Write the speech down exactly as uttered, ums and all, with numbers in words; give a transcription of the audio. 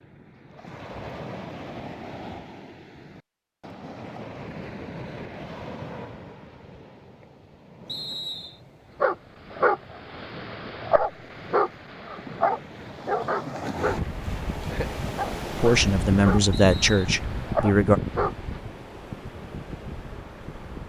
Portion of the members of that church be regarded